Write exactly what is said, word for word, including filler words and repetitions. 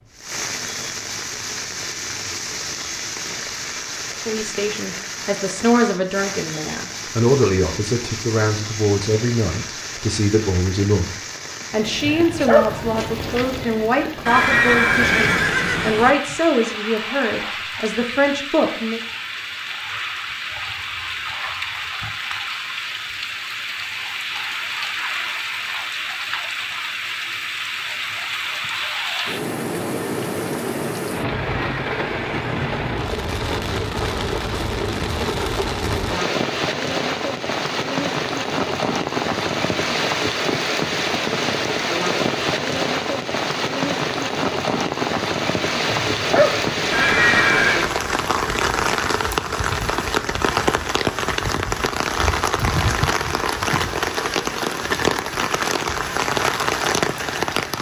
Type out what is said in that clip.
Police station has the snores of a drunken man. An orderly officer took the rounds of the wards every night to see that all was in order. And she and Sir Lancelot were clothed in white cloth of gold cushions, and right so, as we have heard, as the French book.